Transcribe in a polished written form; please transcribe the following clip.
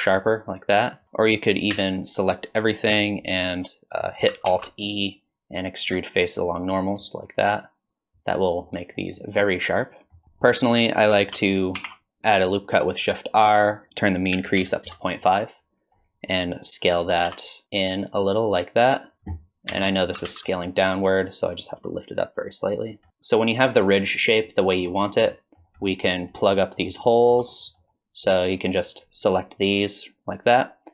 sharper like that. Or you could even select everything and hit Alt-E and extrude face along normals like that. That will make these very sharp. Personally, I like to add a loop cut with Shift-R, turn the mean crease up to 0.5, and scale that in a little like that. And I know this is scaling downward, so I just have to lift it up very slightly. So when you have the ridge shape the way you want it, we can plug up these holes. So you can just select these like that.